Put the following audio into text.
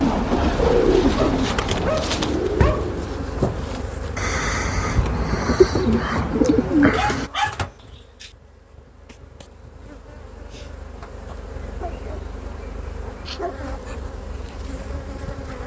(no speech)